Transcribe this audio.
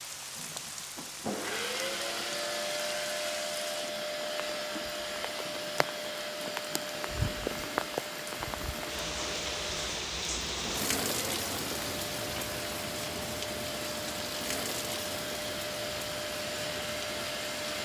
(no speech)